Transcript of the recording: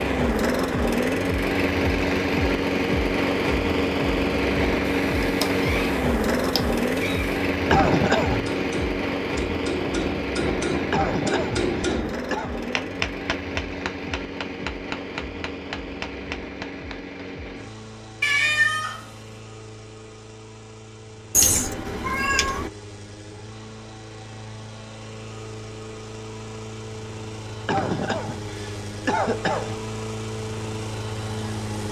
(no speech)